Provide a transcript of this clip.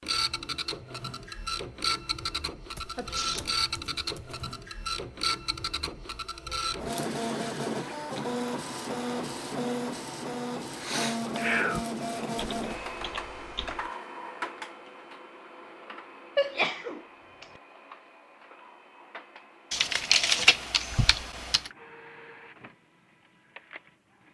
(no speech)